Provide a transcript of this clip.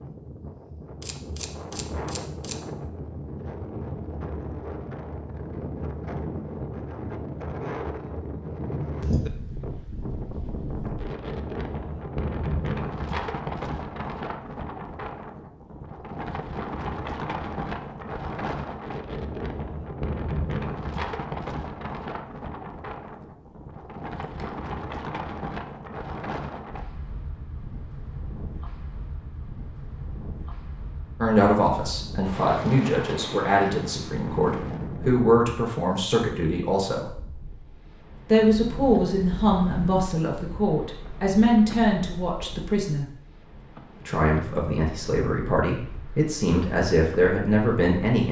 Turned out of office, and 5 new judges were added to the Supreme Court, who were to perform circuit duty also. There was a pause in the hum and bustle of the court as men turned to watch the prisoner. The triumph of the anti-slavery party. It seemed as if there had never been any